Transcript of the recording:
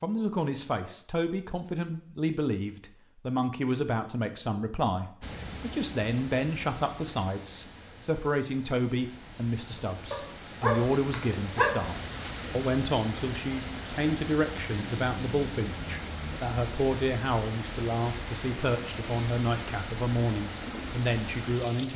From the look on his face, Toby confidently believed the monkey was about to make some reply. But just then, Ben shut up the sides, separating Toby and Mr. Stubbs, and the order was given to start. It went on till she came to directions about the bullfinch that her poor dear Howell used to laugh to see perched upon her nightcap of a morning, and then she grew uninterested.